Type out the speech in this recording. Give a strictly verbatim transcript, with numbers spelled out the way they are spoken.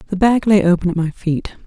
The bag lay open at my feet.